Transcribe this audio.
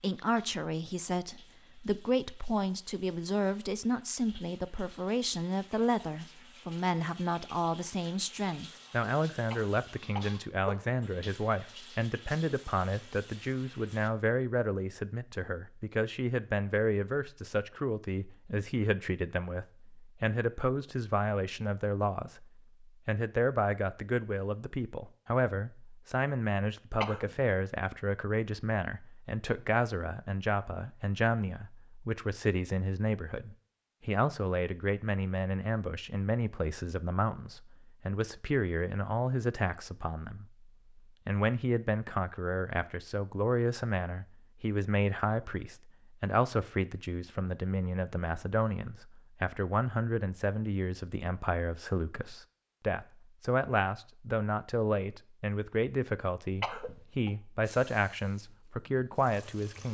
In archery, he said, the great point to be observed is not simply the perforation of the leather, for men have not all the same strength. Now Alexander left the kingdom to Alexandra his wife, and depended upon it that the Jews would now very readily submit to her, because she had been very averse to such cruelty as he had treated them with, and had opposed his violation of their laws, and had thereby got the goodwill of the people. However, Simon managed the public affairs after a courageous manner, and took Gazara, and Joppa, and Jamnia, which were cities in his neighborhood. He also laid a great many men in ambush in many places of the mountains, and was superior in all his attacks upon them. And when he had been conqueror after so glorious a manner, he was made high priest, and also freed the Jews from the dominion of the Macedonians, after 170 years of the empire of Seleucus. Death. So at last, though not till late, and with great difficulty, he, by such actions, procured quiet to his kingdom.